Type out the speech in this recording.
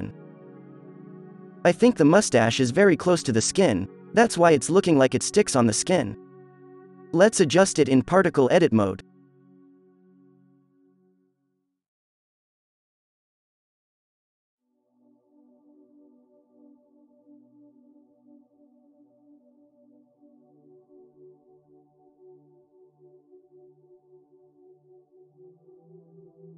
I think the mustache is very close to the skin, that's why it's looking like it sticks on the skin. Let's adjust it in particle edit mode.